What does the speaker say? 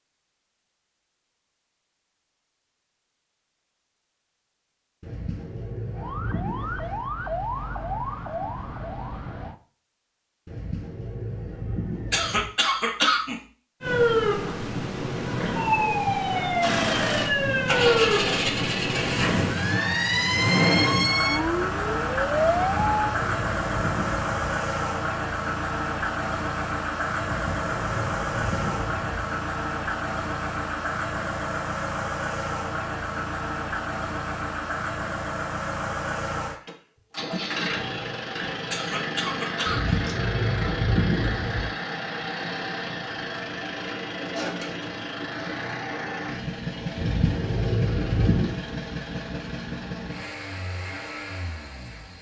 (no speech)